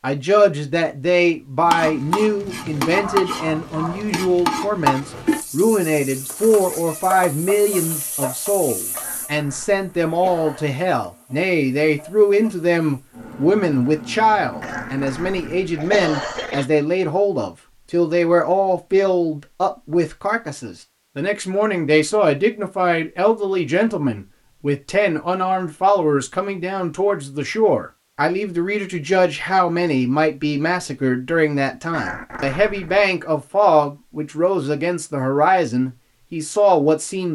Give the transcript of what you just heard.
I judge that they, by new, invented, and unusual torments, ruinated 4 or 5 million of souls, and sent them all to hell. Nay, they threw into them women with child, and as many aged men as they laid hold of, till they were all filled up with carcasses. The next morning they saw a dignified elderly gentleman with 10 unarmed followers coming down towards the shore. I leave the reader to judge how many might be massacred during that time. A heavy bank of fog which rose against the horizon, he saw what seemed